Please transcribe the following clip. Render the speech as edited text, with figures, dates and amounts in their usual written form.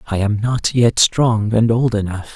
I am not yet strong and old enough.